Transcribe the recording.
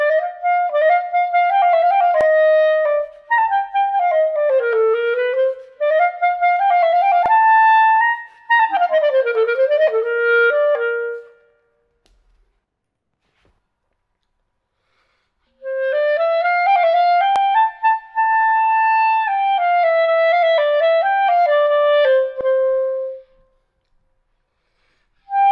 (no speech)